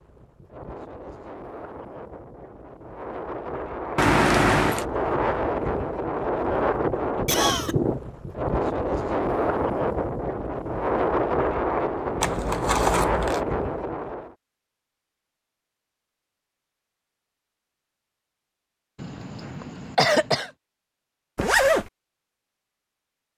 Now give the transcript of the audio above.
(no speech)